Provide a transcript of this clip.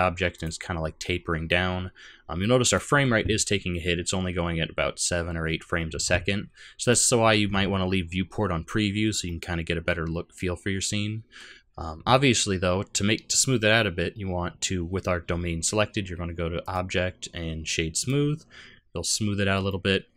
object, and it's kind of like tapering down. You'll notice our frame rate is taking a hit. It's only going at about 7 or 8 frames a second. So that's why you might want to leave viewport on preview so you can kind of get a better feel for your scene. Obviously though, to smooth it out a bit, you want to, with our domain selected, you're going to go to Object and Shade Smooth. You'll smooth it out a little bit.